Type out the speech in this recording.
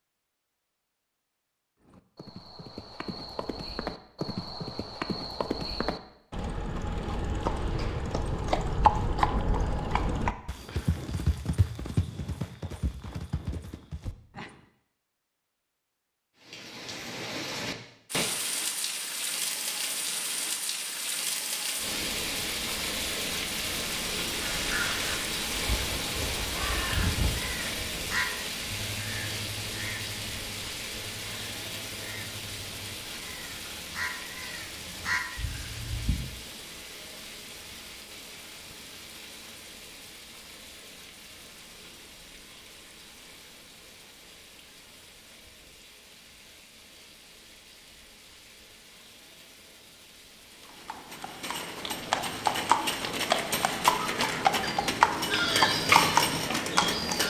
(no speech)